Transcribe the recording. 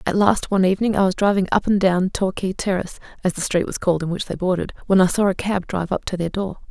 At last one evening I was driving up and down Torquay Terrace, as the street was called in which they boarded, when I saw a cab drive up to their door.